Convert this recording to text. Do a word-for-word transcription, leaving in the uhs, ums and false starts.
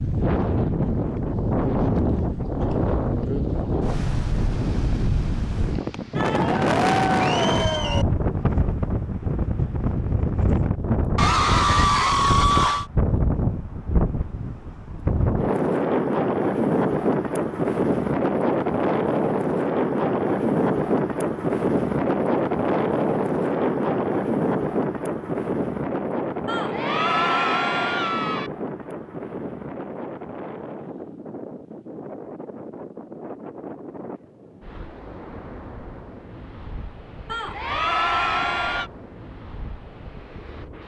(no speech)